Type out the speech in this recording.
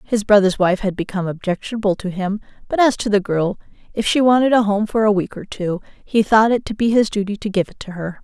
His brother's wife had become objectionable to him, but as to the girl, if she wanted a home for a week or two, he thought it to be his duty to give it to her.